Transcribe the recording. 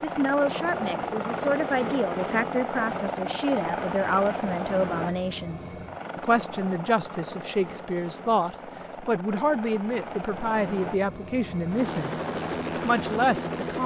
This mellow sharp mix is the sort of ideal the factory processors shoot at with their alla frumento abominations. Question the justice of Shakespeare's thought, but would hardly admit the propriety of the application in this instance, much less of the